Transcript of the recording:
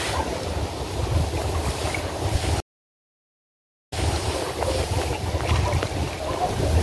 (no speech)